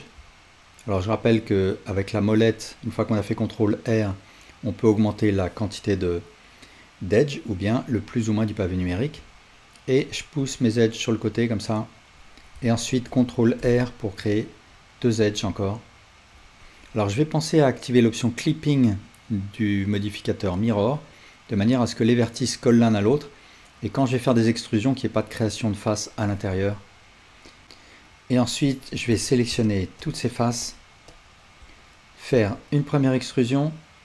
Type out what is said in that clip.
Alors je rappelle qu'avec la molette, une fois qu'on a fait CTRL-R, on peut augmenter la quantité d'edge ou bien le plus ou moins du pavé numérique. Et je pousse mes edges sur le côté comme ça. Et ensuite CTRL-R pour créer 2 edges encore. Alors je vais penser à activer l'option clipping du modificateur mirror de manière à ce que les vertices collent l'un à l'autre. Et quand je vais faire des extrusions, qu'il n'y ait pas de création de face à l'intérieur. Et ensuite, je vais sélectionner toutes ces faces, faire une première extrusion,